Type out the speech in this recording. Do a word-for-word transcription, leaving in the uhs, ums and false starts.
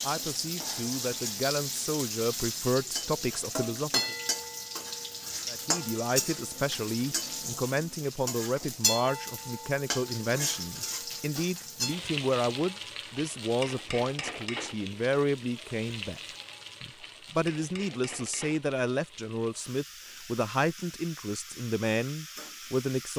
I perceive too that the gallant soldier preferred topics of philosophical, that he delighted especially in commenting upon the rapid march of mechanical invention. Indeed, lead him where I would, this was a point to which he invariably came back. But it is needless to say that I left General Smith with a heightened interest in the man, with an exhaustive